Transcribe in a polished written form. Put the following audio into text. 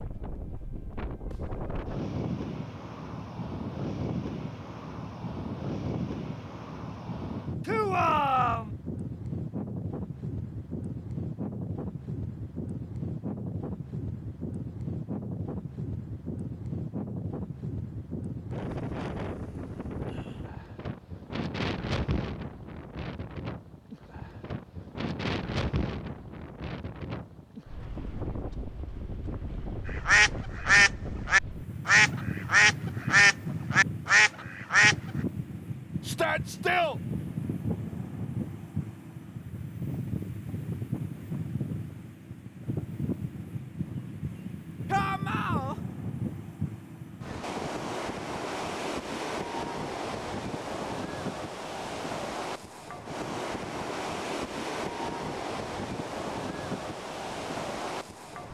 Stand still! Come on!